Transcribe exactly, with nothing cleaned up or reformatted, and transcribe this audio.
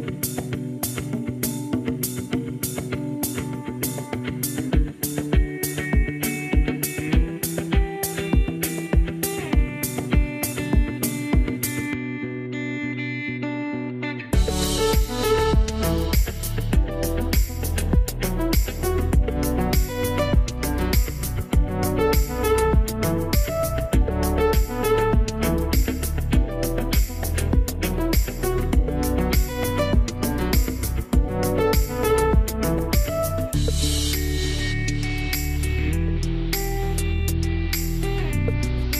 (no speech)